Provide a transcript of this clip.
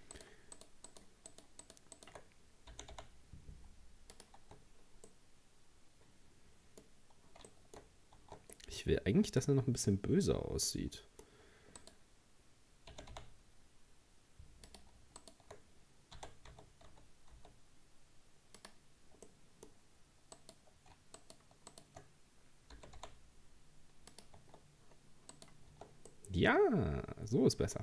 Ich will eigentlich, dass er noch ein bisschen böser aussieht. Ja, so ist besser.